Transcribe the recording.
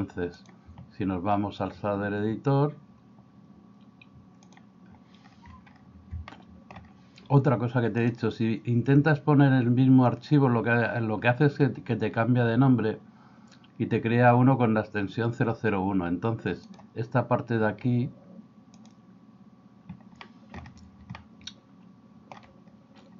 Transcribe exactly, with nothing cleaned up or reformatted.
Entonces, si nos vamos al shader editor, otra cosa que te he dicho, si intentas poner el mismo archivo, lo que, lo que hace es que, que te cambia de nombre y te crea uno con la extensión cero cero uno. Entonces, esta parte de aquí